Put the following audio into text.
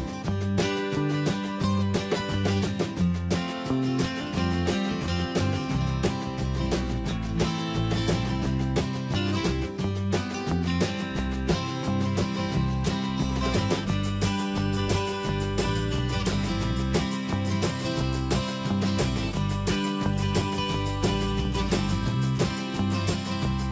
(no speech)